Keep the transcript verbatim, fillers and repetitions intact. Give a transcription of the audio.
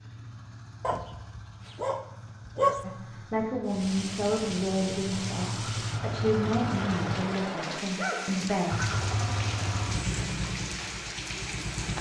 Like a woman so revered himself, but she was not able to look at him in bed.